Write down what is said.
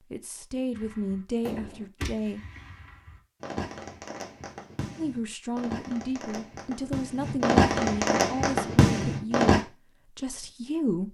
It stayed with me day after day. It grew stronger and deeper until there was nothing left in me but all this world but you. Just you.